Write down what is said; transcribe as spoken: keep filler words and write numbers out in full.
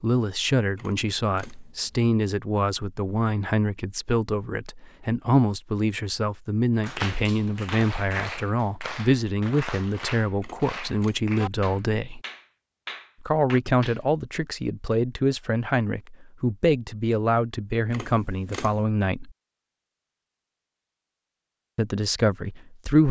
Lilith shuddered when she saw it, stained as it was with the wine Heinrich had spilled over it, and almost believed herself the midnight companion of a vampire after all, visiting with him the terrible corpse in which he lived all day. Karl recounted all the tricks he had played to his friend Heinrich, who begged to be allowed to bear him company the following night. At the discovery, threw